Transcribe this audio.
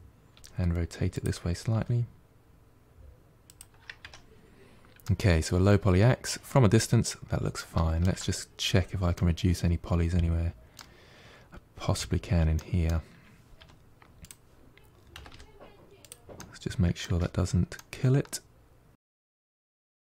and rotate it this way slightly. Okay, so a low poly axe from a distance, that looks fine. Let's just check if I can reduce any polys anywhere. I possibly can in here. Let's just make sure that doesn't kill it.